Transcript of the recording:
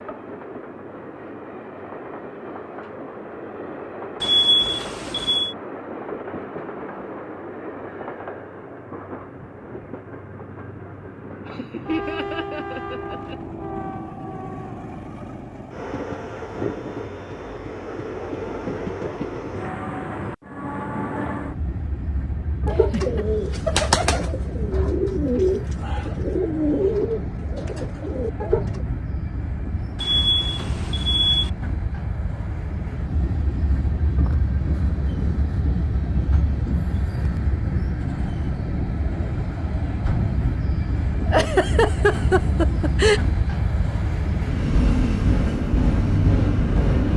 (no speech)